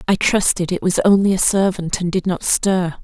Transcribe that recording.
I trusted it was only a servant and did not stir.